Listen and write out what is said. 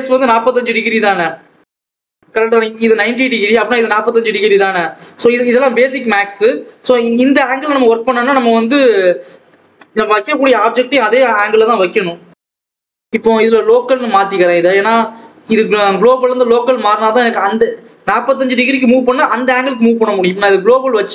வந்து 45 டிகிரி தானே, கரெக்டாக? இது 90 டிகிரி, அப்படின்னா இது 45 டிகிரி தானே. ஸோ இதெல்லாம் பேசிக் மேக்ஸு. ஸோ இந்த ஆங்கிள் நம்ம ஒர்க் பண்ணோம்னா நம்ம வந்து நம்ம வைக்கக்கூடிய ஆப்ஜெக்டையும் அதே ஆங்கிள் தான் வைக்கணும். இப்போ இதில் லோக்கல்னு மாற்றிக்கிறேன் இதை, ஏன்னா இது குளோபல் வந்து லோக்கல் மாறினா தான் எனக்கு அந்த 45 டிகிரிக்கு மூவ் பண்ணால் அந்த ஆங்கிளுக்கு மூவ் பண்ண முடியும். நான் இது குளோபல் வச்சு